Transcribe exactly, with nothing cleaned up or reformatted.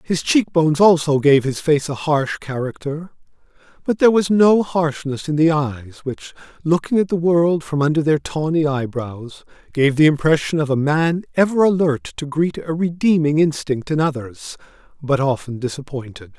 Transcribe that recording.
His cheekbones also gave his face a harsh character, but there was no harshness in the eyes, which, looking at the world from under their tawny eyebrows, gave the impression of a man ever alert to greet a redeeming instinct in others, but often disappointed.